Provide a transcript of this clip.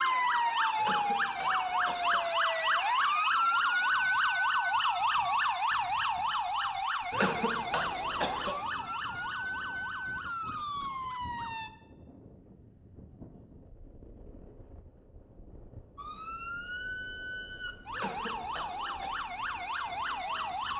(no speech)